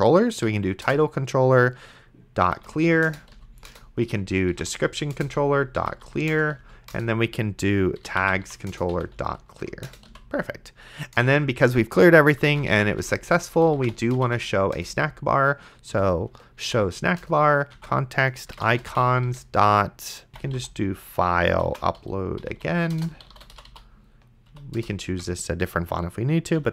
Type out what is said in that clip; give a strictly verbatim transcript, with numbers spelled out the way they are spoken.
controllers. So we can do title controller dot clear. We can do description controller dot clear. And then we can do tags controller dot clear. Perfect. And then because we've cleared everything and it was successful, we do want to show a snack bar. So show snack bar context icons dot, we can just do file upload again. We can choose this a different font if we need to, but